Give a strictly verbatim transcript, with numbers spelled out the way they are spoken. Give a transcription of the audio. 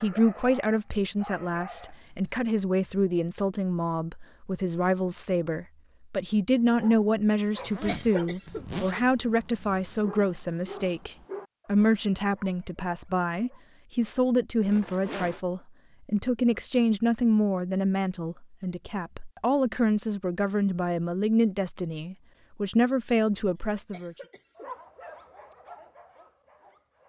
He grew quite out of patience at last, and cut his way through the insulting mob with his rival's saber. But he did not know what measures to pursue, or how to rectify so gross a mistake. A merchant happening to pass by, he sold it to him for a trifle, and took in exchange nothing more than a mantle and a cap. All occurrences were governed by a malignant destiny, which never failed to oppress the virtuous.